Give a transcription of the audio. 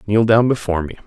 Kneel down before me.